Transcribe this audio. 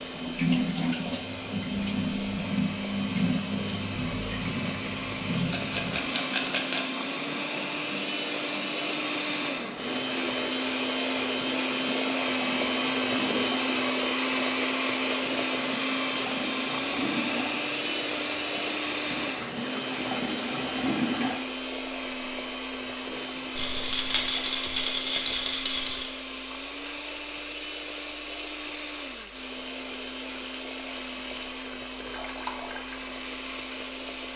(no speech)